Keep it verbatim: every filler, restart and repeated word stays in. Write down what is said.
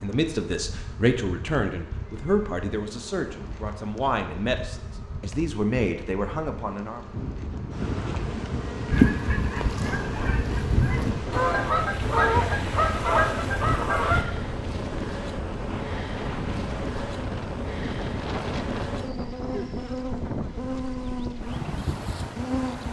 In the midst of this, Rachel returned, and with her party there was a surgeon who brought some wine and medicines. As these were made, they were hung upon an arm.